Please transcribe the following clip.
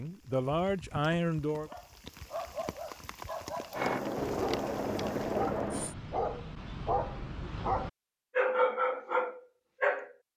The large iron door.